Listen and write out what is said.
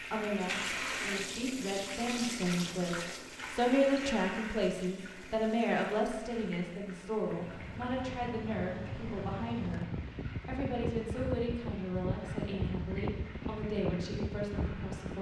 Arena in the steep red sandstone cliffs, so near the track in places that a mare of less steadiness than the sorrel might have tried the nerve of people behind her. "Everybody's been so good and kind, Marilla," said Anne happily, on the day when she could first look across the